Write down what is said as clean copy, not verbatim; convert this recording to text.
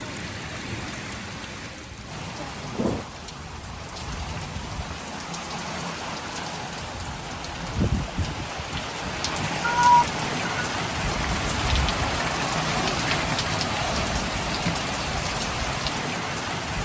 (no speech)